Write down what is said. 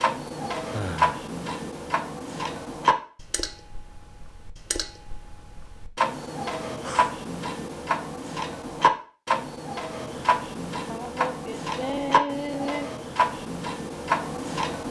(no speech)